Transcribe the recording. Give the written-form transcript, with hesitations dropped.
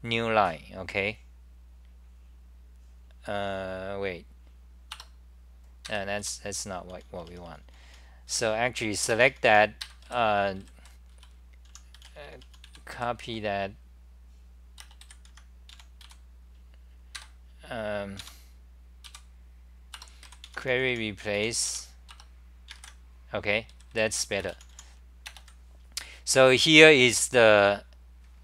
new line. Okay. Wait. That's not what we want. So actually select that, copy that, query replace. Okay, that's better. So here is the